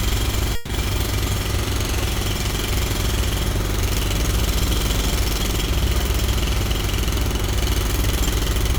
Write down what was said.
(no speech)